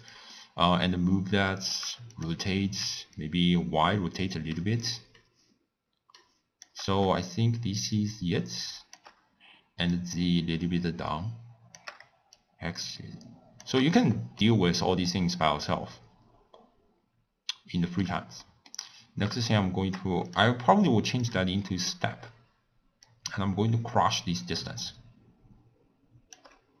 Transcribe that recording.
and move that, rotate, maybe Y, rotate a little bit. So I think this is it, and Z a little bit down, X. So you can deal with all these things by yourself in the free times. Next thing I probably will change that into step, and I'm going to crush this distance.